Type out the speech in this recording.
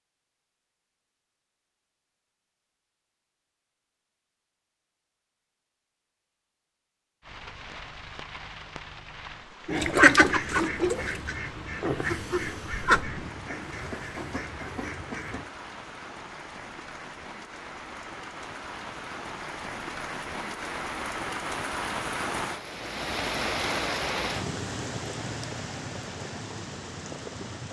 (no speech)